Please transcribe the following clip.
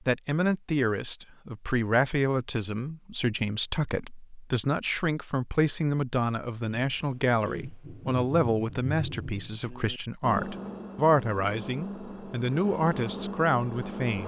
That eminent theorist of pre-Raphaelitism, Sir James Tuckett, does not shrink from placing the Madonna of the National Gallery on a level with the masterpieces of Christian art, Varta rising, and the new artists crowned with fame.